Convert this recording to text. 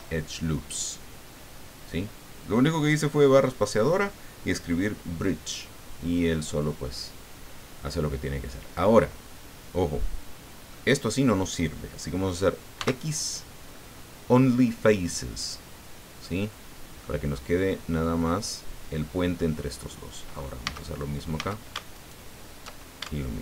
edge loops, ¿sí? Lo único que hice fue barra espaciadora y escribir bridge, y él solo pues hace lo que tiene que hacer. Ahora, ojo, esto así no nos sirve, así que vamos a hacer X only faces, ¿sí? Para que nos quede nada más el puente entre estos dos. Ahora vamos a hacer lo mismo acá y lo mismo.